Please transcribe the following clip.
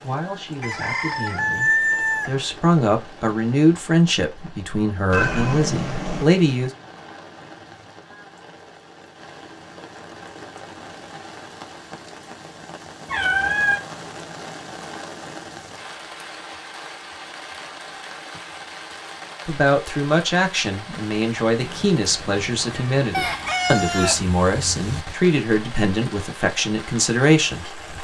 While she was at the deanery, there sprung up a renewed friendship between her and Lizzie. Lady used about through much action and may enjoy the keenest pleasures of humanity. And of Lucy Morris, and treated her dependent with affectionate consideration.